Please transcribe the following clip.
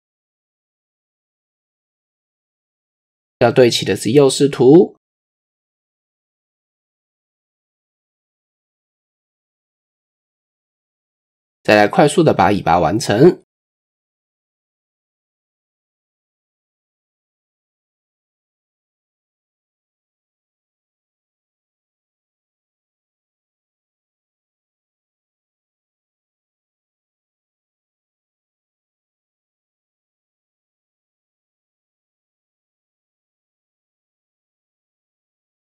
要对齐的是右视图。再来快速的把尾巴完成。